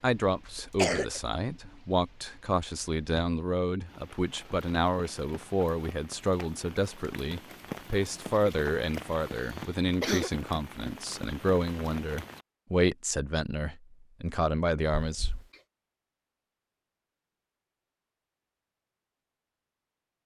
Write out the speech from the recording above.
I dropped over the side, walked cautiously down the road, up which but an hour or so before we had struggled so desperately, paced farther and farther, with an increasing confidence and a growing wonder. "Wait," said Ventnor, and caught him by the arm as